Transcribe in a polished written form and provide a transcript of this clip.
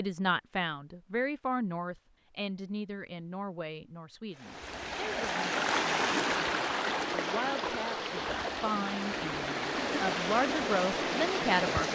It is not found very far north and neither in Norway nor Sweden. The wildcat is a fine animal of larger growth than the catavarca.